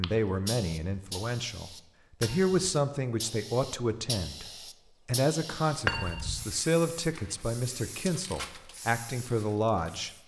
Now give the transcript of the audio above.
They were many and influential, but here was something which they ought to attend. And as a consequence, the sale of tickets by Mr. Kinsel, acting for the lodge,